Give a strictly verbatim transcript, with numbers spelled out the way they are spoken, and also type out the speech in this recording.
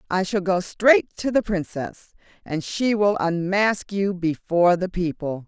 I shall go straight to the princess, and she will unmask you before the people."